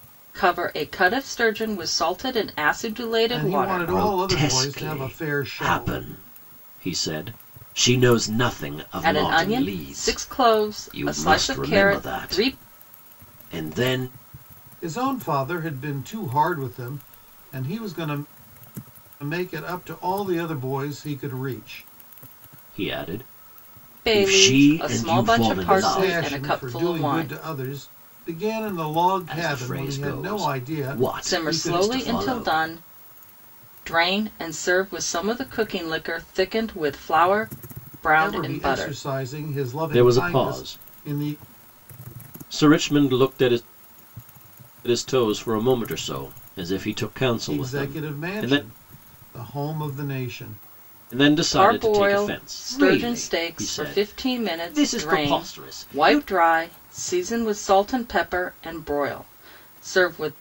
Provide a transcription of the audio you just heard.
Cover a cut of sturgeon with salted and acidulated water. He wanted all other boys to have a fair show. Happen, he said. She knows nothing of Add Martin an onion, Leeds. 6 cloves, a slice of carrot, 3... And then... His own father had been too hard with him, and he was going to make it up to all the other boys he could reach. He added, Bay leaves, a small bunch of parsley, and a cupful of wine. To others began in the log cabin when he had no idea. Simmer slowly until done. Drain and serve with some of the cooking liquor thickened with flour, browned in butter. There was a pause. Sir Richmond looked at his toes for a moment or so, as if he took counsel with them. Executive Mansion, the home of the nation. And then decided to take offense. Sturgeon steaks for 15 minutes. This is preposterous. Wipe dry, season with salt and pepper, and broil. Serve with